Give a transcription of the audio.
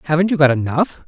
Haven't you got enough?